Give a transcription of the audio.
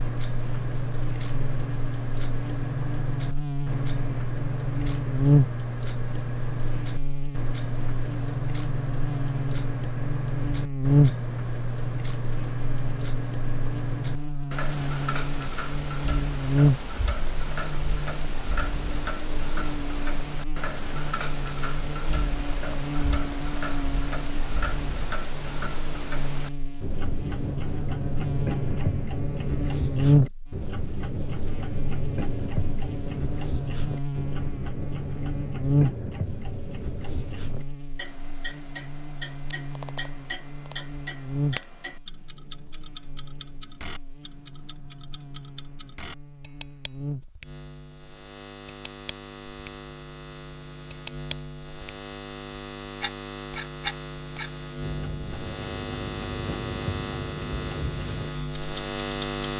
(no speech)